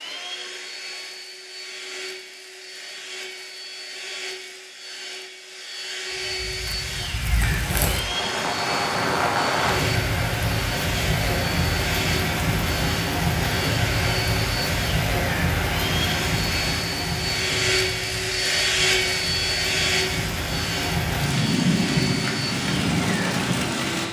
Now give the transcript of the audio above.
(no speech)